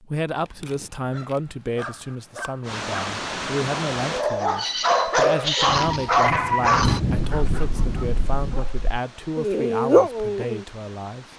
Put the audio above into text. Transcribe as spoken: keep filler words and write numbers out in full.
We had up to this time gone to bed as soon as the sun went down, so we had no light to use. But as we could now make bright lights, I told Fritz that we had found what would add two or three hours per day to our lives.